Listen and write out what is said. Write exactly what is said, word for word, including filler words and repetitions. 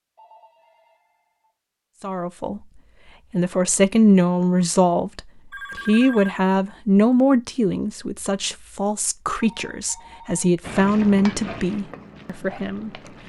sorrowful, and the Forsaken Gnome resolved that he would have no more dealings with such false creatures as he had found men to be. For him,